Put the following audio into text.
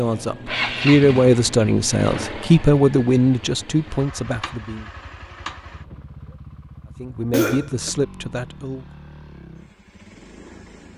yards up. Clear away the stunning sails. Keep her with the wind just 2 points abaft the beam. I think we may give the slip to that old...